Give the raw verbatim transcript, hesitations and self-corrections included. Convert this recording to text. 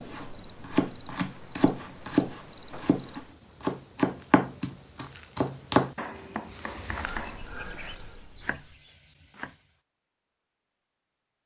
(no speech)